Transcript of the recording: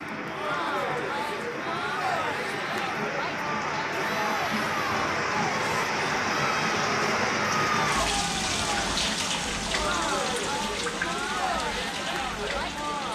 (no speech)